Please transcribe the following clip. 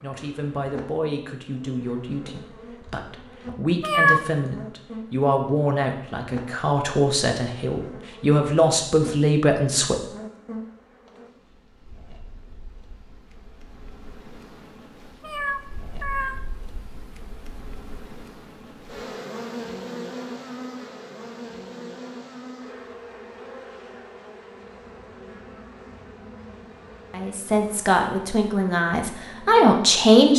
Not even by the boy could you do your duty. But, weak and effeminate, you are worn out like a cart horse at a hill. You have lost both labour and sweat. Said Scott with twinkling eyes. I don't change